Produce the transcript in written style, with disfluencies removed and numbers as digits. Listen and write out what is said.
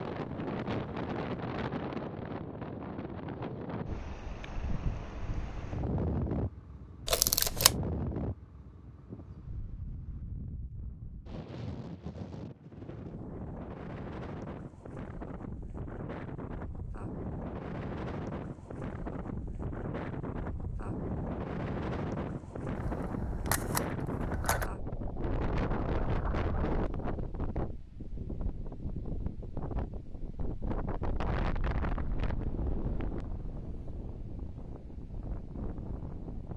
(no speech)